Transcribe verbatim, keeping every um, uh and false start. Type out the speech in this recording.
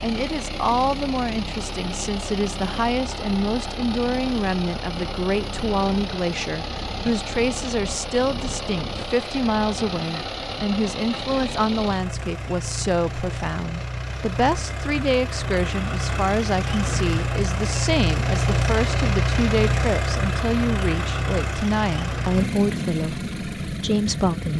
And it is all the more interesting since it is the highest and most enduring remnant of the Great Tuolumne Glacier, whose traces are still distinct fifty miles away, and whose influence on the landscape was so profound. The best three-day excursion, as far as I can see, is the same as the first of the two-day trips until you reach Lake Tenaya. I'm Ford Philo, James Balkan.